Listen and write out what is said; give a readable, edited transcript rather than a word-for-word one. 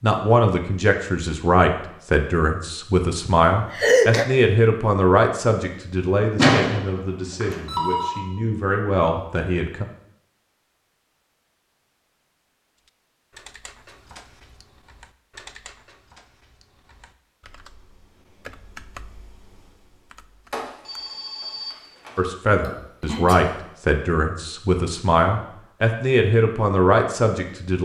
Not one of the conjectures is right, said Durrance, with a smile. Ethne had hit upon the right subject to delay the statement of the decision, to which she knew very well that he had come. First feather is right, said Durrance, with a smile. Ethne had hit upon the right subject to delay